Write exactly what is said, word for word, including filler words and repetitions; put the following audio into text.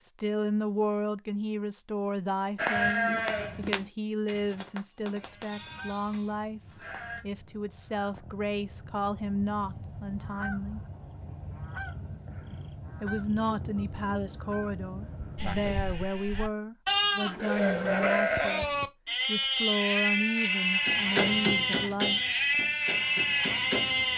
Still in the world can he restore thy fame, because he lives and still expects long life, if to itself grace call him not untimely. It was not any palace corridor, there where we were, but dungeon natural, with floor uneven and a weeds of light.